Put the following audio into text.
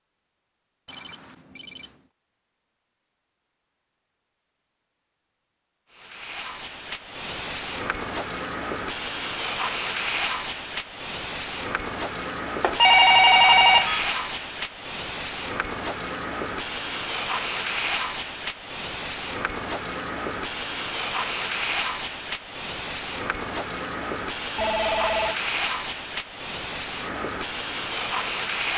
(no speech)